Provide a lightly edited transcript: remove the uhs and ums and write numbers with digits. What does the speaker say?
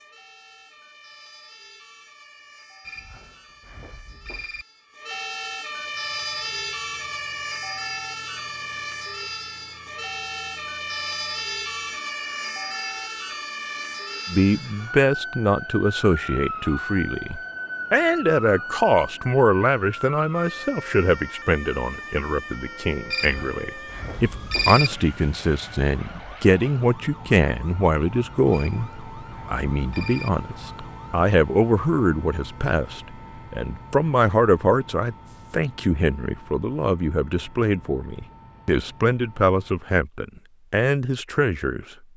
Be best not to associate too freely. And at a cost more lavish than I myself should have expended on it, interrupted the king angrily. If honesty consists in getting what you can while it is going, I mean to be honest. I have overheard what has passed, and from my heart of hearts I thank you, Henry, for the love you have displayed for me. His splendid palace of Hampton, and his treasures,